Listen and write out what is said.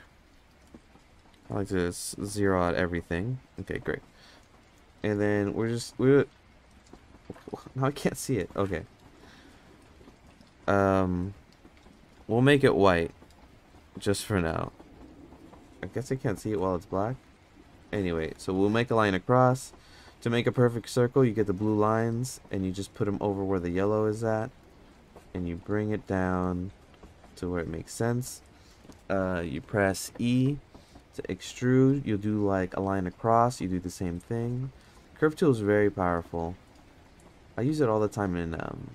I like to zero out everything. Okay, great. And then we're no, I can't see it. Okay. We'll make it white just for now. I guess I can't see it while it's black. Anyway, so we'll make a line across. To make a perfect circle, you get the blue lines and you just put them over where the yellow is at, and you bring it down to where it makes sense. You press E to extrude. You'll do like a line across. You do the same thing. Curve tool is very powerful. I use it all the time in